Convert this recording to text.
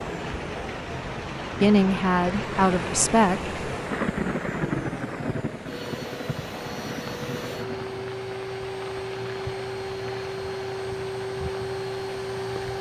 Ginning had, out of respect,